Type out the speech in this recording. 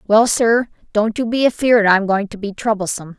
Well, sir, don't you be afeard I'm going to be troublesome.